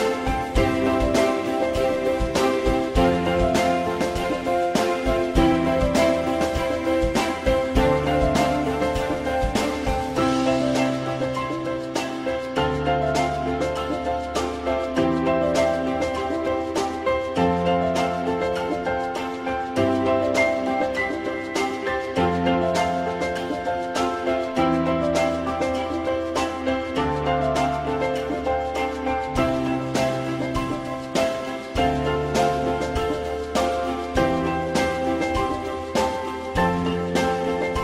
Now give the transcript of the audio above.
(no speech)